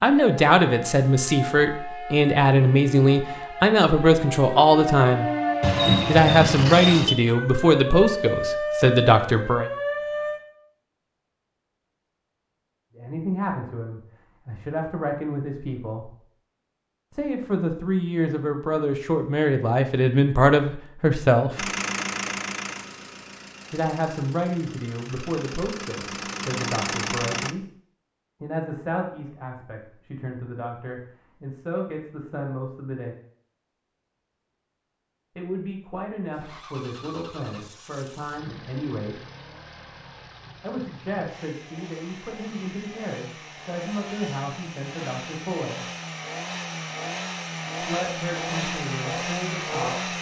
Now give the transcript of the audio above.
"I've no doubt of it," said Miss Seyffert, and added amazingly, "I'm out for birth control all the time." "Did I have some writing to do before the post goes?" said the doctor bright. "Did anything happen to him, and I should have to reckon with his people?" Save for the 3 years of her brother's short married life, it had been part of herself. "Did I have some writing to do before the post goes?" said the doctor brightly. "It has a southeast aspect," she turned to the doctor, "and so gets the sun most of the day. It would be quite enough for this little planet, for a time at any rate. I would suggest," said she, "that you put him into the carriage, drive him up to the house, and send for Dr. Fuller. Let her continue to hold the top